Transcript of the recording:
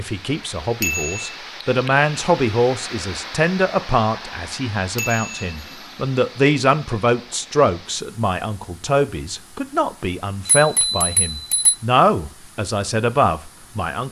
if he keeps a hobby horse, that a man's hobby horse is as tender a part as he has about him, and that these unprovoked strokes at my Uncle Toby's could not be unfelt by him. No, as I said above, my Uncle